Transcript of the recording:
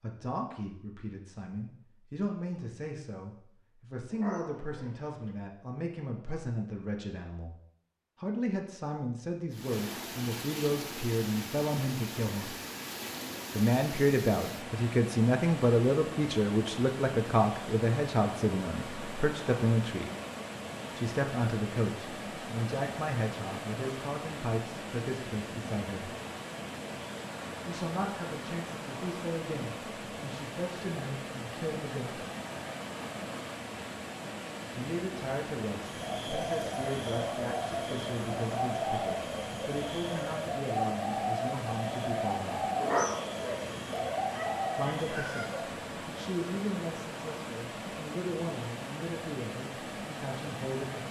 "A donkey?" repeated Simon. "You don't mean to say so. If a single other person tells me that, I'll make him a present of the wretched animal." Hardly had Simon said these words when the three rogues appeared and fell on him to kill him. The man peered about, but he could see nothing but a little creature which looked like a cock with a hedgehog sitting on it, perched up in a tree. She stepped onto the coach, and Jack my Hedgehog, with his cards and pipes, took his place beside her. "You shall not have a chance to do so again," and she fetched a knife and killed the goat. He retired to rest. Princess feared lest Jack should kiss her because of his cricket, but he told her not to be alarmed, as no harm should befall her. Find the percent. She was even less successful, and little one and little three of them, catching hold of her